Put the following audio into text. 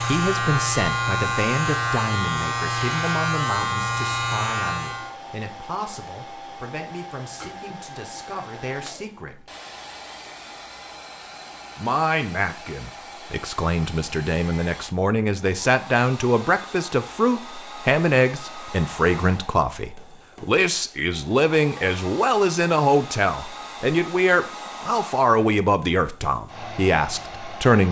He has been sent by the band of diamond makers hidden among the mountains to spy on me, and if possible, prevent me from seeking to discover their secret." "My napkin!" exclaimed Mr. Damon the next morning as they sat down to a breakfast of fruit, ham and eggs, and fragrant coffee. "This is living as well as in a hotel, and yet how far are we above the earth, Tom?" he asked, turning